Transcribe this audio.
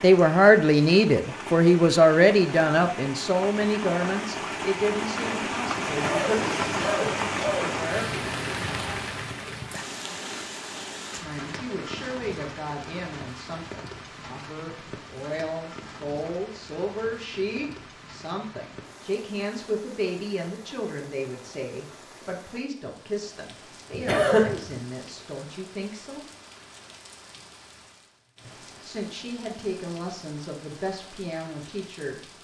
They were hardly needed, for he was already done up in so many garments, it didn't seem possible. And he would surely have got in on something. Copper, oil, gold, silver, sheep, something. Shake hands with the baby and the children, they would say, but please don't kiss them. They are wise in this, don't you think so? Since she had taken lessons of the best piano teacher